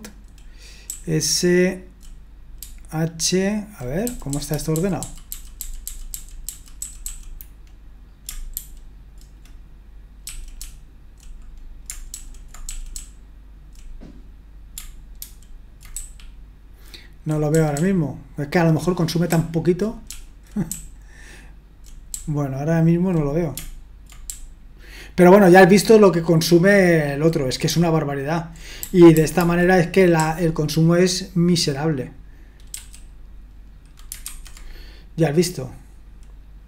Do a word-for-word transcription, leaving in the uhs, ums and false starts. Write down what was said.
S H, a ver, ¿cómo está esto ordenado? No lo veo ahora mismo. Es que a lo mejor consume tan poquito. Bueno, ahora mismo no lo veo. Pero bueno, ya has visto lo que consume el otro. Es que es una barbaridad. Y de esta manera es que la, el consumo es miserable. Ya has visto.